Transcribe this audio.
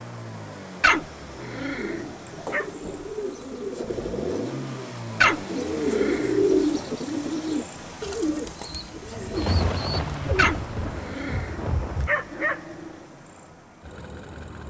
(no speech)